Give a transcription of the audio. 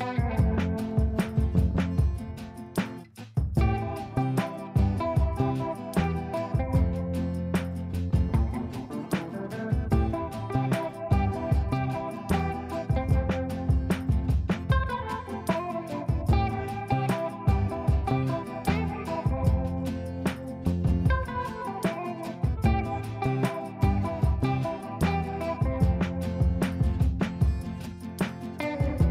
(no speech)